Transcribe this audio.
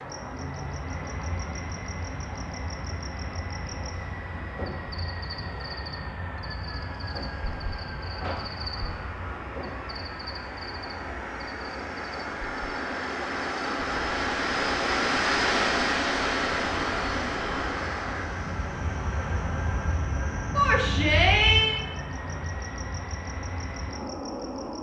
Shit!